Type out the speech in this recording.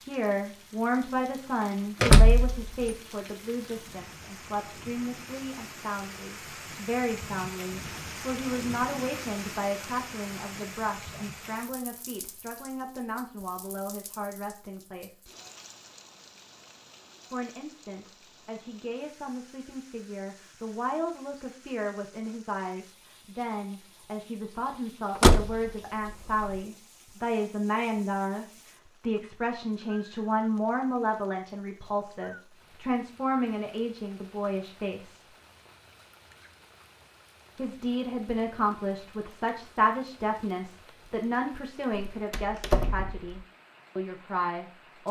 Here, warmed by the sun, he lay with his face toward the blue distance and slept dreamlessly and soundly, very soundly, for he was not awakened by a crackling of the brush and scrambling of feet struggling up the mountain wall below his hard resting place. For an instant, as he gazed on the sleeping figure, the wild look of fear was in his eyes. Then, as he bethought himself of the words of Aunt Sally, "That is the man there," the expression changed to one more malevolent and repulsive, transforming and aging the boyish face. His deed had been accomplished with such savage deftness that none pursuing could have guessed the tragedy. Your cry,